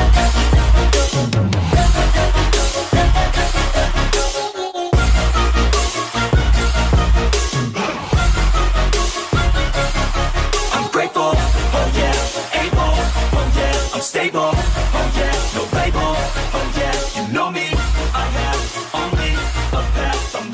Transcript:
Stable, oh yeah, no label, oh yeah, you know me, I have only a path, I'm